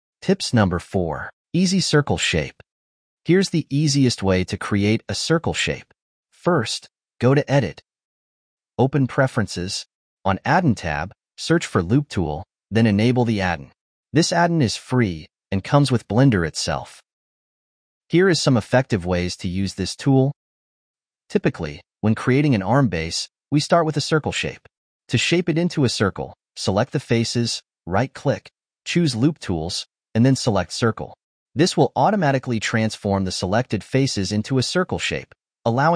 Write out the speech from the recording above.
Tips number 4. Easy circle shape. Here's the easiest way to create a circle shape. First, go to Edit. Open Preferences. On Add-in tab, search for Loop Tool, then enable the add-in. This add-in is free and comes with Blender itself. Here is some effective ways to use this tool. Typically, when creating an arm base, we start with a circle shape. To shape it into a circle, select the faces, right-click, choose Loop Tools, and then select Circle. This will automatically transform the selected faces into a circle shape, allowing